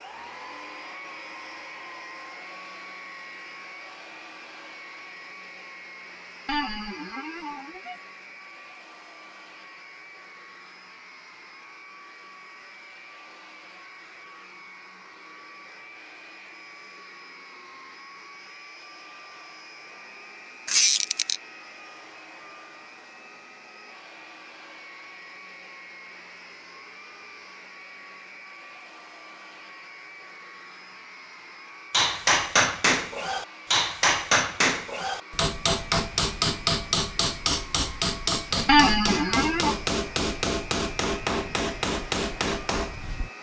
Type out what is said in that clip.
(no speech)